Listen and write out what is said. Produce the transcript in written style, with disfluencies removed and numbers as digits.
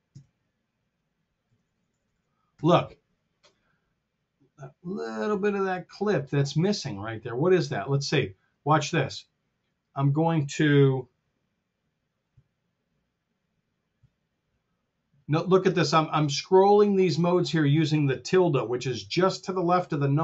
Look, a little bit of that clip that's missing right there. What is that? Let's see. Watch this. I'm going to look at this. I'm scrolling these modes here using the tilde, which is just to the left of the number.